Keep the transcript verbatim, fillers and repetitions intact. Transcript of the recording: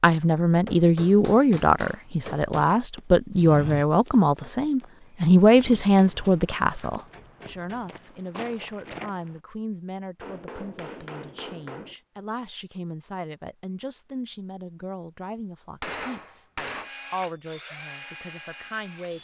"I have never met either you or your daughter," he said at last, "but you are very welcome all the same." And he waved his hands toward the castle. Sure enough, in a very short time, the queen's manner toward the princess began to change. At last she came in sight of it, and just then she met a girl driving a flock of geese. All rejoiced in her because of her kind ways